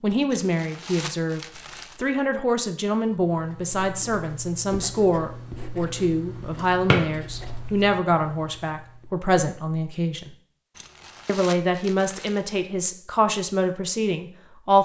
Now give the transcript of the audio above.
When he was married, he observed, 300 horse of gentlemen born, besides servants, and some score or two of Highland lairds, who never got on horseback, were present on the occasion. He related that he must imitate his cautious mode of proceeding, all